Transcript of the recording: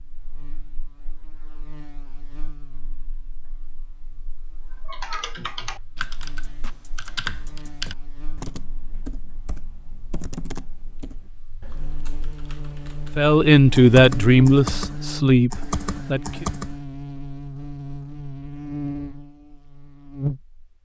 Fell into that dreamless sleep that